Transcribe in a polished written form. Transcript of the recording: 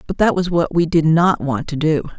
But that was what we did not want to do.